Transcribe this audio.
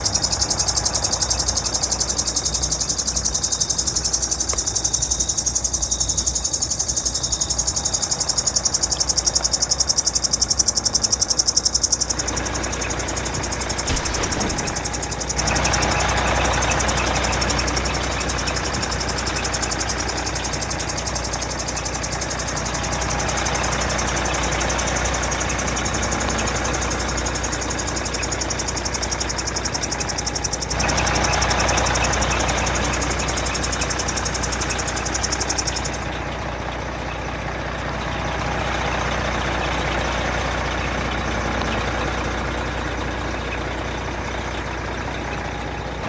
(no speech)